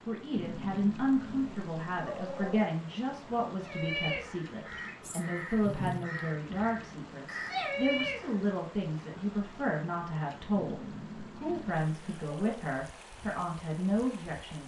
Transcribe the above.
For Edith had an uncomfortable habit of forgetting just what was to be kept secret, and though Philip had no very dark secrets, there were still little things that he preferred not to have told. School friends could go with her. Her aunt had no objection